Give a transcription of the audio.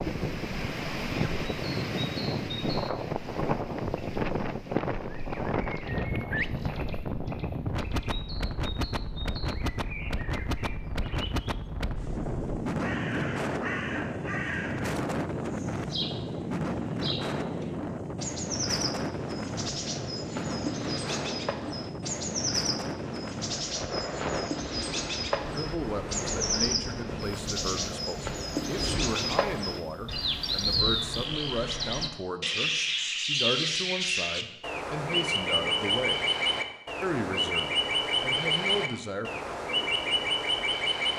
Weapons that nature had placed at her disposal. If she were high in the water, and the bird suddenly rushed down towards her, she darted to one side and hastened out of the way. Very reserved, and had no desire